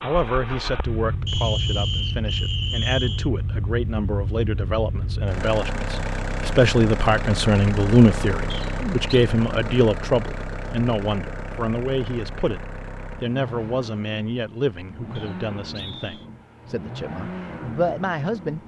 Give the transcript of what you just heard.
However, he set to work to polish it up and finish it, and added to it a great number of later developments and embellishments, especially the part concerning the lunar theory, which gave him a deal of trouble, and no wonder, for in the way he has put it, there never was a man yet living who could have done the same thing, said the Chipmunk. But my husband,